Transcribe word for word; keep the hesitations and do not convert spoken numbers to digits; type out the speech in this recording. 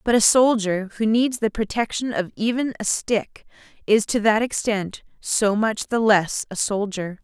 But a soldier who needs the protection of even a stick is to that extent so much the less a soldier.